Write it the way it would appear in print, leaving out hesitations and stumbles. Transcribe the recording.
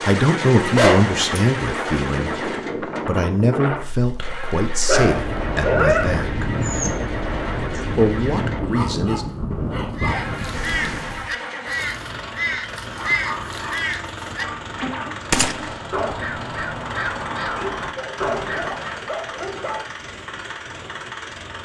I don't know if you will understand your feeling, but I never felt quite safe at my back. For what reason is...